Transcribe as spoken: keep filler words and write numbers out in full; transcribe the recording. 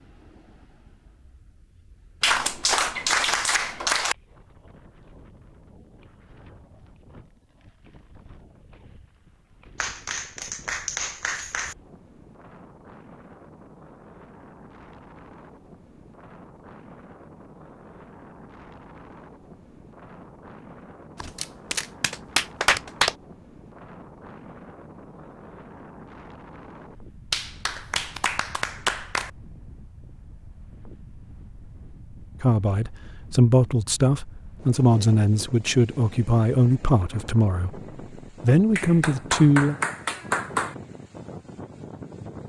Carbide, some bottled stuff, and some odds and ends which should occupy only part of tomorrow. Then we come to the two...